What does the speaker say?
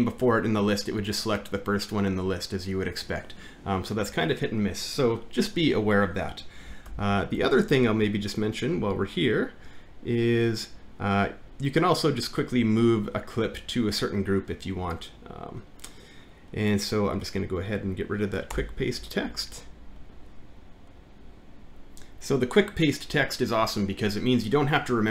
before it in the list, it would just select the first one in the list, as you would expect. So that's kind of hit and miss. So just be aware of that. The other thing I'll maybe just mention while we're here is you can also just quickly move a clip to a certain group if you want. And so I'm just going to go ahead and get rid of that quick paste text. So the quick paste text is awesome because it means you don't have to remember